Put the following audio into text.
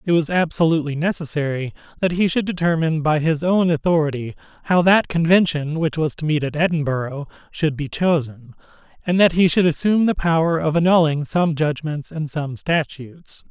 It was absolutely necessary that he should determine by his own authority how that convention, which was to meet at Edinburgh, should be chosen, and that he should assume the power of annulling some judgments and some statutes.